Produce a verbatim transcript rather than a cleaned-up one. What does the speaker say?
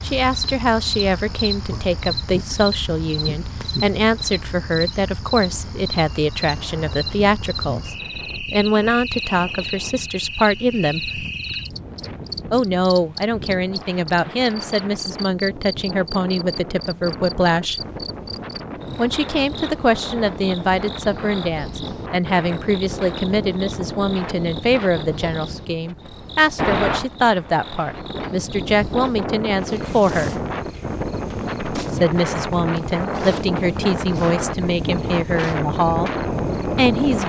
She asked her how she ever came to take up the Social Union, and answered for her that of course it had the attraction of the theatricals, and went on to talk of her sister's part in them. "Oh no, I don't care anything about him," said Missus Munger, touching her pony with the tip of her whiplash. When she came to the question of the invited supper and dance, and having previously committed Missus Wilmington in favor of the general scheme, asked her what she thought of that part, Mister Jack Wilmington answered for her. Said Missus Wilmington, lifting her teasing voice to make him hear her in the hall, "And he's